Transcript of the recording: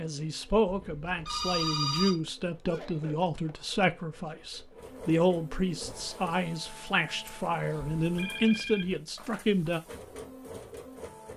As he spoke, a backsliding Jew stepped up to the altar to sacrifice. The old priest's eyes flashed fire, and in an instant he had struck him down.